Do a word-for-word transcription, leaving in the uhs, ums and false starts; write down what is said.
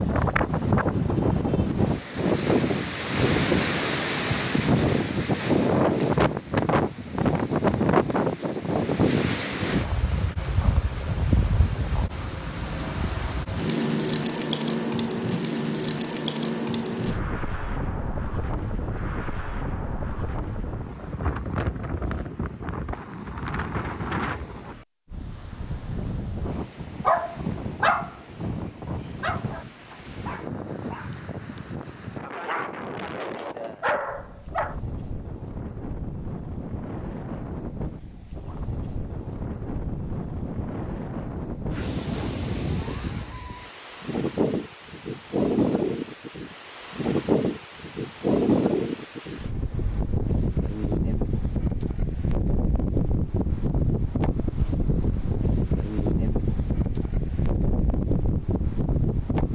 Init. Init.